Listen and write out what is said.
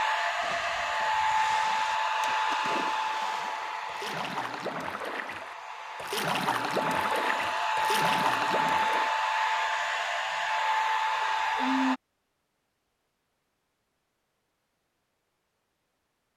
(no speech)